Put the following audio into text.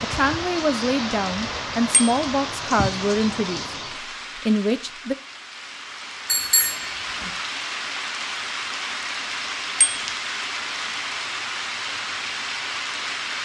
A tramway was laid down and small box cars were introduced, in which the